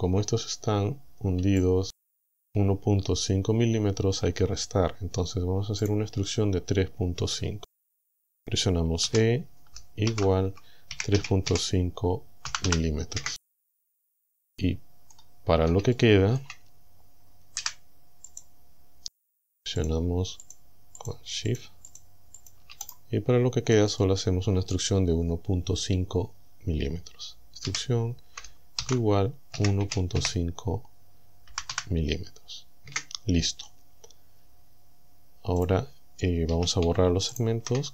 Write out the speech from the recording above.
Como estos están hundidos 1.5 milímetros, hay que restar. Entonces vamos a hacer una instrucción de 3.5. Presionamos E igual 3.5 milímetros. Y para lo que queda, presionamos con Shift. Y para lo que queda solo hacemos una instrucción de 1.5 milímetros. Instrucción igual 1.5 milímetros. Listo. Ahora vamos a borrar los segmentos.